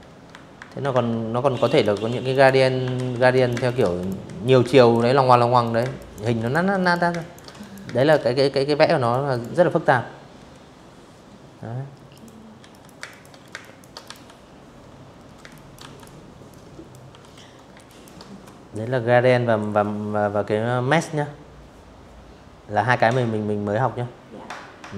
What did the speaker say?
Thế nó còn có thể là có những cái gradient theo kiểu nhiều chiều đấy, lòng ngoằng đấy, hình nó nát ra. Đấy là cái vẽ của nó là rất là phức tạp. Đấy. Đấy là gradient và cái mesh nhá. Là hai cái mình mới học nhá.